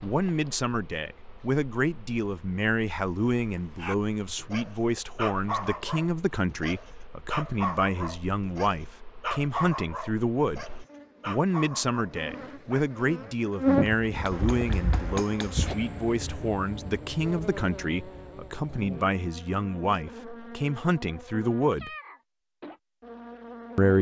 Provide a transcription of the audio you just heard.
One midsummer day, with a great deal of merry hallooing and blowing of sweet-voiced horns, the king of the country, accompanied by his young wife, came hunting through the wood. One midsummer day, with a great deal of merry hallooing and blowing of sweet-voiced horns, the king of the country, accompanied by his young wife, came hunting through the wood.